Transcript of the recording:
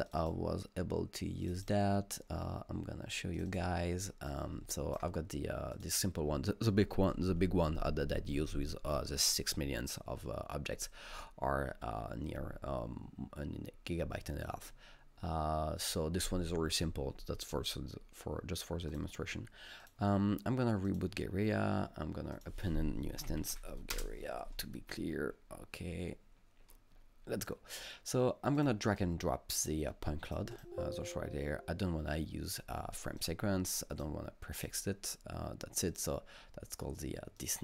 I was able to use that. I'm gonna show you guys. So I've got the simple one, the big one that I use with the 6 million of objects are near a gigabyte and a half. So this one is very simple. That's just for the demonstration. I'm gonna reboot Guerilla. I'm gonna open a new instance of Guerilla to be clear. Okay, let's go. So I'm gonna drag and drop the point cloud. That's right there. I don't want to use frame sequence. I don't want to prefix it. That's it. So that's called the this